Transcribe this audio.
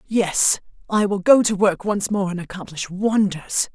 Yes, I will go to work once more and accomplish wonders.